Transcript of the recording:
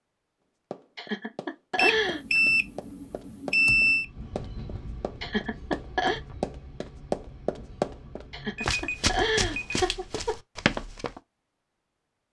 (no speech)